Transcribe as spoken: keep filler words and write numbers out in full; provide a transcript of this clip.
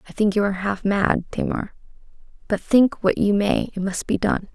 I think you are half mad, Timur. But think what you may, it must be done.